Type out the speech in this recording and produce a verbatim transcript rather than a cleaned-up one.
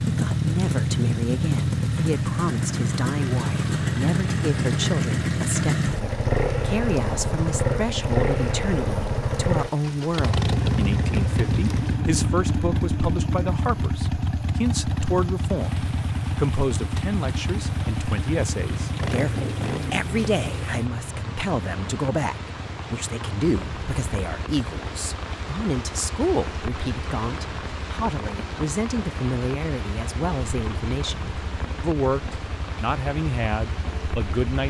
He thought never to marry again. He had promised his dying wife never to give her children a stepmother. Carry us from this threshold of eternity to our own world. In eighteen fifty, his first book was published by the Harpers, Hints Toward Reform, composed of ten lectures and twenty essays. Careful. Every day I must compel them to go back, which they can do because they are eagles. On into school, repeated Gaunt, haughtily, resenting the familiarity as well as the information. Overworked, not having had a good night's